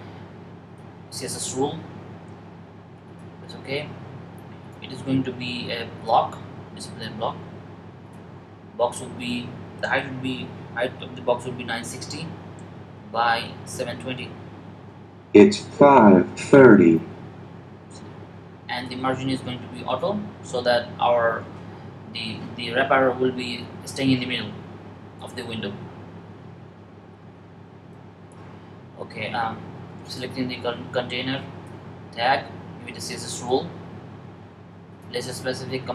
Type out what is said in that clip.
CSS rule. It's okay. It is going to be a block, display block. Box would be, the height of the box would be 960 by 720. It's 530. And the margin is going to be auto, so that the wrapper will be staying in the middle of the window. Okay, selecting the container tag with the CSS rule. Let's specify